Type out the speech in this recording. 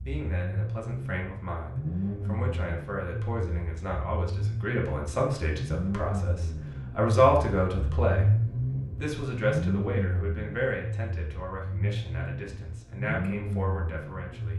Being then in a pleasant frame of mind, from which I infer that poisoning is not always disagreeable in some stages of the process, I resolved to go to the play. This was addressed to the waiter, who had been very attentive to our recognition at a distance, and now came forward deferentially.